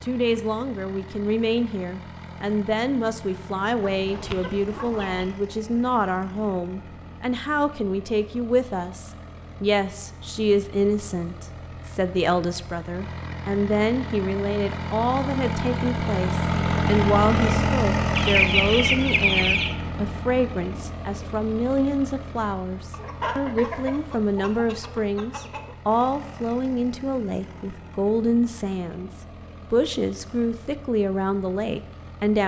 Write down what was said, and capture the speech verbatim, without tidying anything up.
Two days longer we can remain here, and then must we fly away to a beautiful land which is not our home. And how can we take you with us?" "Yes, she is innocent," said the eldest brother, and then he related all that had taken place, and while he spoke there rose in the air a fragrance as from millions of flowers, rippling from a number of springs, all flowing into a lake with golden sands. Bushes grew thickly around the lake, and